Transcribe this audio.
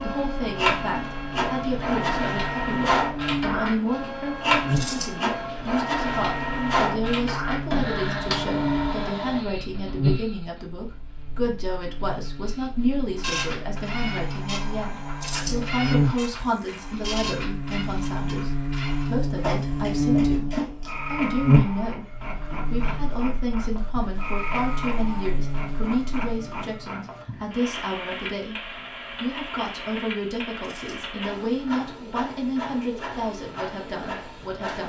The whole thing, in fact, had the approach of a copybook, and only one careful scrutiny used as a guide, but there was ample evidence to show that the handwriting at the beginning of the book, good though it was not nearly so good as the handwriting at the end. "You'll find your correspondence in the library," went on Saunders. "Most of it I've seen to." "Oh dear me, no. We've had other things in common for far too many years for me to raise objections at this hour of the day. You have got over your difficulties in a way not 1 in 100,000 would have done.